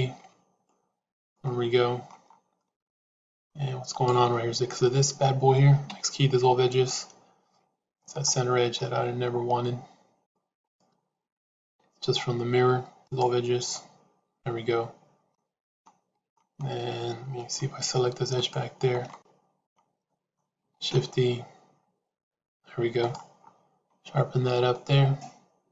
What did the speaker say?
There we go. And what's going on right here is because of this bad boy here, execute dissolve edges. It's that center edge that I never wanted. Just from the mirror, dissolve edges. There we go. And let me see if I select this edge back there. Shift D. There we go. Sharpen that up there.